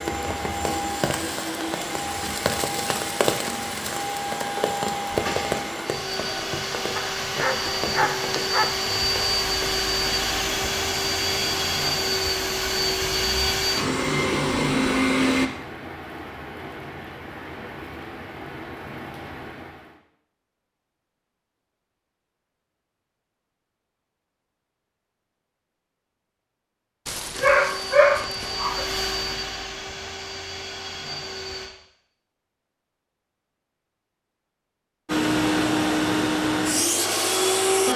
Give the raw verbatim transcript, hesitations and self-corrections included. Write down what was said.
(no speech)